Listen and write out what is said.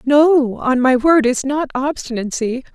No, on my word, it's not obstinacy.